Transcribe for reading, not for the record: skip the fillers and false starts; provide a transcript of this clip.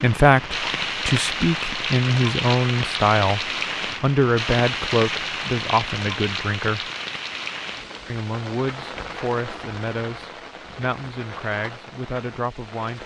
In fact, to speak in his own style, under a bad cloak, there's often a good drinker. Among woods, forests, and meadows, mountains and crags, without a drop of wine